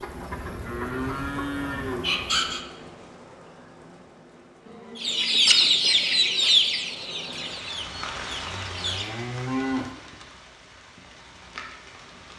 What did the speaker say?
(no speech)